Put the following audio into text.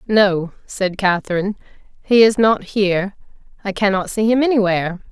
"No," said Catherine. "He is not here. I cannot see him anywhere.